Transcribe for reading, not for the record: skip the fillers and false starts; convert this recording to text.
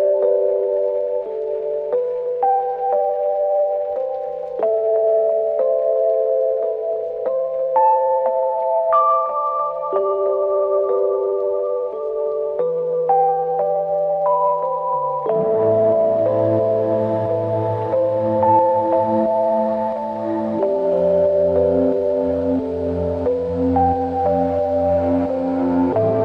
(no speech)